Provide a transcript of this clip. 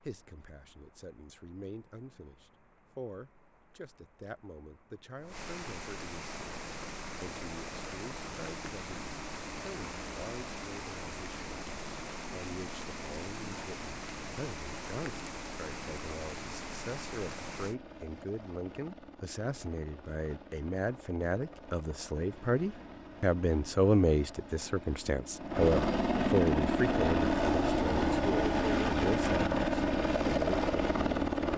His compassionate sentence remained unfinished, for, just at that moment, the child turned over in his seat, and to the extreme surprise of everyone, there was a large label on his shoulder, on which the following was written: "Benedict Johnson, cried Paganel, the successor of the great and good Lincoln, assassinated by a mad fanatic of the slave party." Have been so amazed at this circumstance, however, for we frequently meet fellow students who are very sadness.